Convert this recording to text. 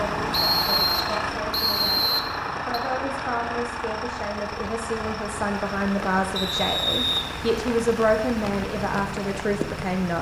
Although his father was scared to shame of ever seeing his son behind the bars of a jail, yet he was a broken man ever after the truth became known.